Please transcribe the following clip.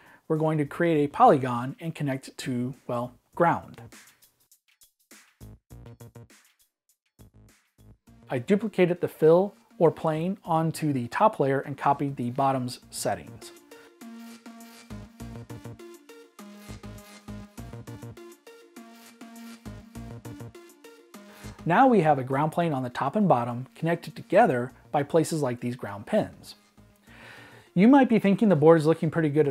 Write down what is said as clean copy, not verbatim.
we're going to create a polygon and connect it to, well, ground. I duplicated the fill or plane onto the top layer and copied the bottom's settings. Now we have a ground plane on the top and bottom connected together by places like these ground pins. You might be thinking the board is looking pretty good